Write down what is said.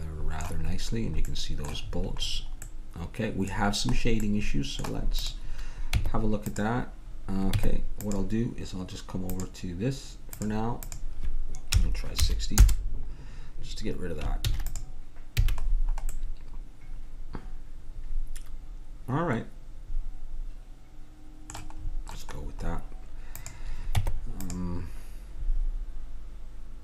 rather nicely, and you can see those bolts. Okay, we have some shading issues, so let's have a look at that. Okay, what I'll do is I'll just come over to this for now. I'll try 60 just to get rid of that. All right, let's go with that.